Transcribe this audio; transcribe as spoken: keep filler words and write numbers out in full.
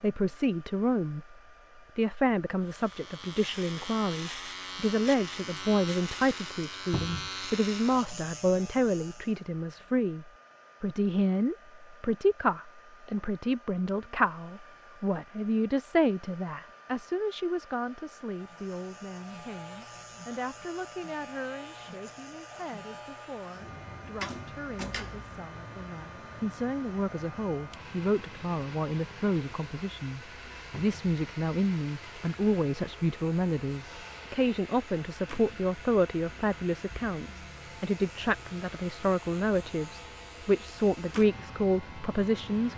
They proceed to Rome. The affair becomes a subject of judicial inquiry. It is alleged that the boy was entitled to his freedom because his master had voluntarily treated him as free. Pretty hen, pretty cock, and pretty brindled cow, what have you to say to that? As soon as she was gone to sleep, the old man came, and after looking at her and shaking his head as before, dropped her into the cell at the right. Concerning the work as a whole, he wrote to Clara while in the throes of composition. This music now in me, and always such beautiful melodies. Occasion often to support the authority of fabulous accounts, and to detract from that of historical narratives, which sort the Greeks call propositions,